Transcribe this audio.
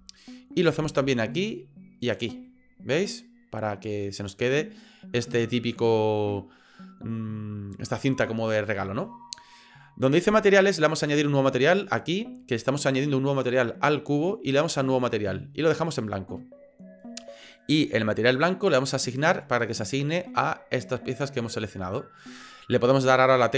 Y lo hacemos también aquí y aquí, ¿veis? Para que se nos quede este típico... esta cinta como de regalo, ¿no? Donde dice materiales le vamos a añadir un nuevo material aquí, que estamos añadiendo un nuevo material al cubo y le damos a nuevo material y lo dejamos en blanco. Y el material blanco le vamos a asignar para que se asigne a estas piezas que hemos seleccionado. Le podemos dar ahora la tecla